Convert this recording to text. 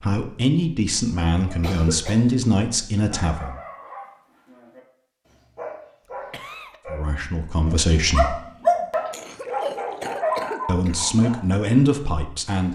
How any decent man can go and spend his nights in a tavern. A rational conversation. Go and smoke no end of pipes, and